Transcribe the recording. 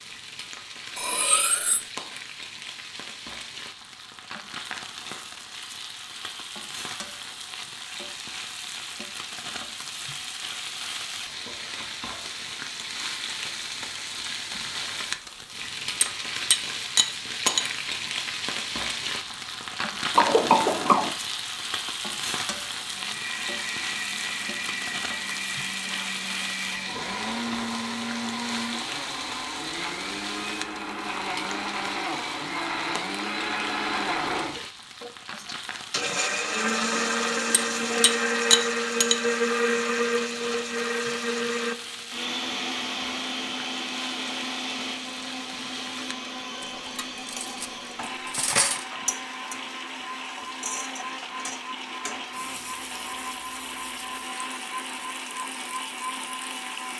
(no speech)